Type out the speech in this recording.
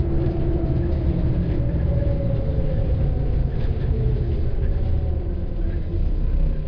(no speech)